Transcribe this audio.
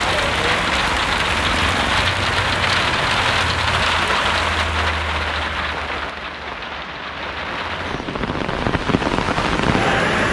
(no speech)